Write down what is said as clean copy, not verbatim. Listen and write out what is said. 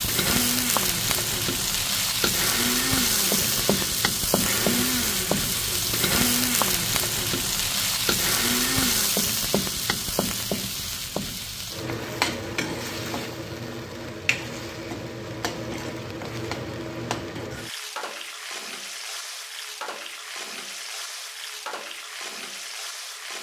(no speech)